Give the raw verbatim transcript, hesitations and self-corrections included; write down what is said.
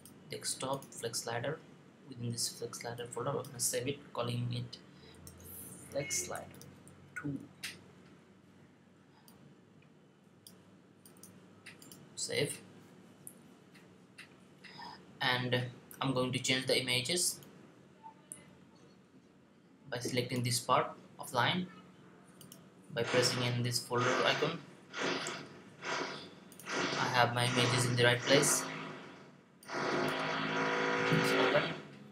desktop flex slider. Within this flex slider folder, we're going to save it, calling it flex slider two. Save. And I'm going to change the images by selecting this part of line, by pressing in this folder icon. I have my images in the right place.